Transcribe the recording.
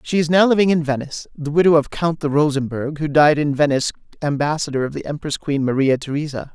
She is now living in Venice, the widow of Count de Rosenberg, who died in Venice, ambassador of the Empress Queen Maria Theresa.